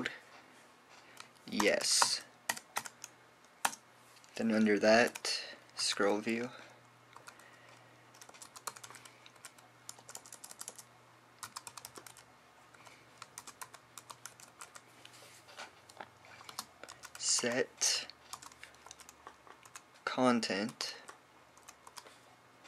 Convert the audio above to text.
Yes. Then under that, scroll view. Set content